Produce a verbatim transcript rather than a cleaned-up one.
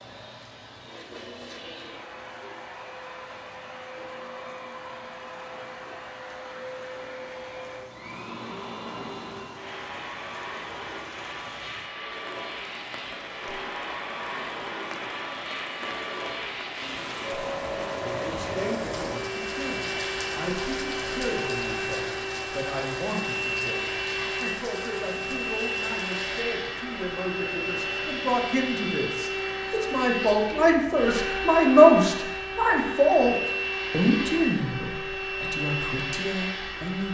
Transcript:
It's dangerous to kill. I didn't kill him, you say, but I wanted to kill him. I thought that that poor old man was dead. You were motivators and brought him to this. It's my fault. I'm first. My most. My fault. Oh dear no. But you are prettier than you